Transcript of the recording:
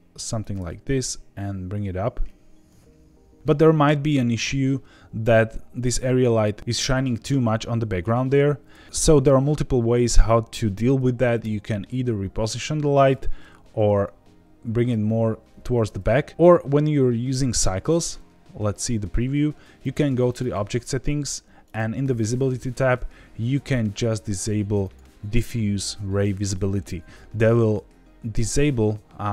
something like this and bring it up. But there might be an issue that this area light is shining too much on the background there. So there are multiple ways how to deal with that. You can either reposition the light or bring it more towards the back, or when you're using cycles, let's see the preview, you can go to the object settings, and in the visibility tab you can just disable diffuse ray visibility. That will disable